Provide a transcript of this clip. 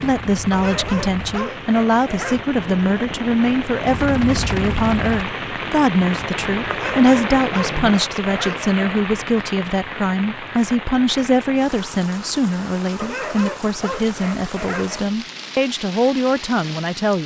Let this knowledge content you, and allow the secret of the murder to remain forever a mystery upon earth. God knows the truth, and has doubtless punished the wretched sinner who was guilty of that crime, as he punishes every other sinner sooner or later in the course of his ineffable wisdom. To hold your tongue when I tell you.